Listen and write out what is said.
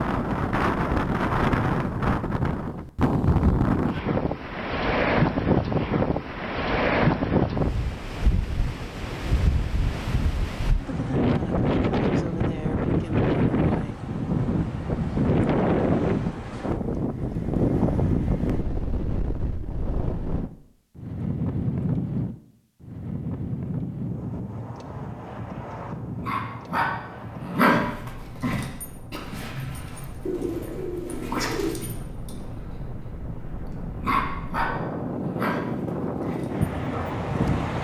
(no speech)